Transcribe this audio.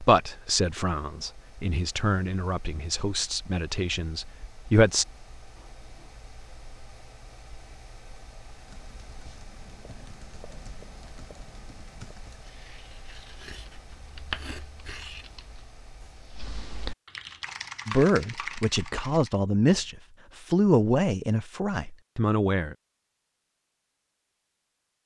"But," said Franz, in his turn interrupting his host's meditations, "you had bird, which had caused all the mischief, flew away in a fright. I'm unaware.